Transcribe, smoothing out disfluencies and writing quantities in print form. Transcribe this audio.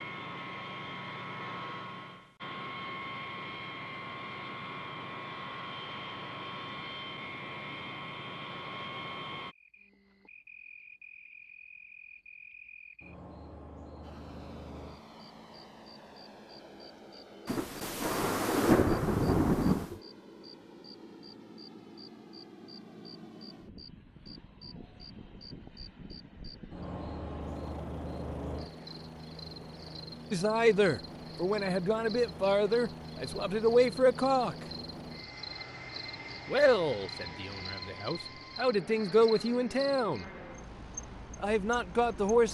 Either, for when I had gone a bit farther, I swapped it away for a cock. Well, said the owner of the house, how did things go with you in town? I have not got the horse